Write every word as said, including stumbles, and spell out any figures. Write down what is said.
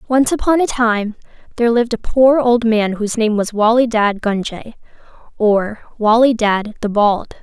Once upon a time, there lived a poor old man whose name was Wali Dad Gunjay, or Wali Dad the Bald.